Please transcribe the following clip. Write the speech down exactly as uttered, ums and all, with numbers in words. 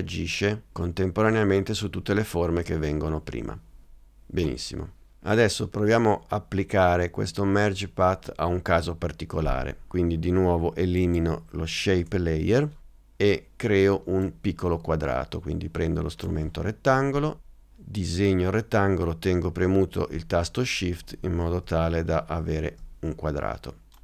agisce contemporaneamente su tutte le forme che vengono prima. Benissimo. Adesso proviamo a applicare questo merge path a un caso particolare. Quindi di nuovo elimino lo shape layer e creo un piccolo quadrato. Quindi prendo lo strumento rettangolo, disegno il rettangolo, tengo premuto il tasto shift in modo tale da avere un quadrato.